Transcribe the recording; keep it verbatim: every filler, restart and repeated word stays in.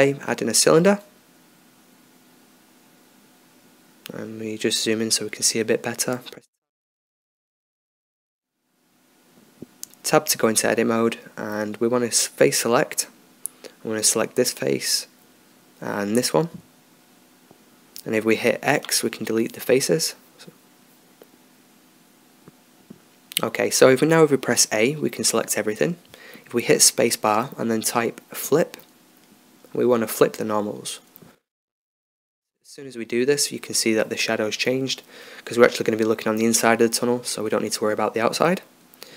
out in a cylinder. And we just zoom in so we can see a bit better. Tab to go into edit mode, and we want to face select. We want to select this face and this one. And if we hit X, we can delete the faces. Okay, so if we now if we press A, we can select everything. If we hit spacebar and then type flip, we want to flip the normals. As soon as we do this, you can see that the shadow's changed, because we're actually going to be looking on the inside of the tunnel, so we don't need to worry about the outside.